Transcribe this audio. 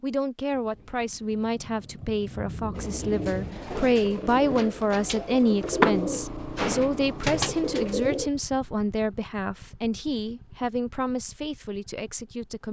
We don't care what price we might have to pay for a fox's liver. Pray, buy one for us at any expense." So they pressed him to exert himself on their behalf, and he, having promised faithfully to execute the